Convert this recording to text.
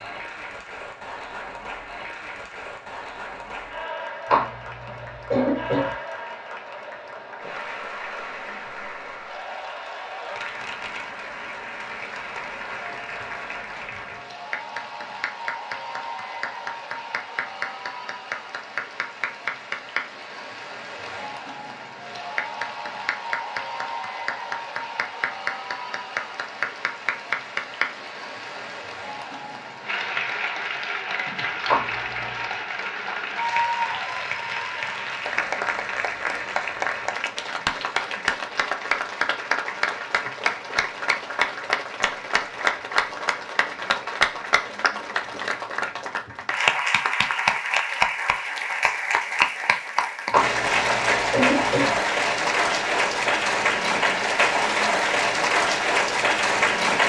(no speech)